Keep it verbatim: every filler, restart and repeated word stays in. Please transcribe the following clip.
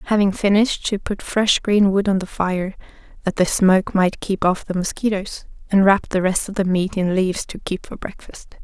Having finished, she put fresh green wood on the fire, that the smoke might keep off the mosquitoes, and wrapped the rest of the meat in leaves to keep for breakfast.